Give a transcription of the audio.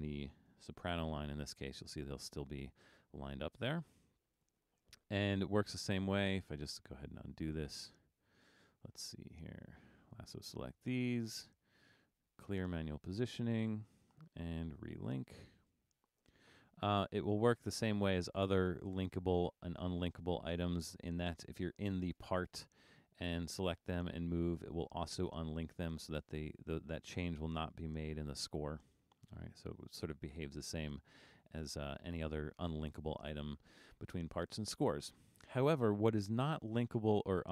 the soprano line in this case, you'll see they'll still be lined up there. And it works the same way. If I just go ahead and undo this, let's see here. Lasso select these, clear manual positioning, and relink. It will work the same way as other linkable and unlinkable items in that if you're in the part and select them and move, it will also unlink them so that that change will not be made in the score. All right, so it sort of behaves the same as any other unlinkable item between parts and scores. However, what is not linkable or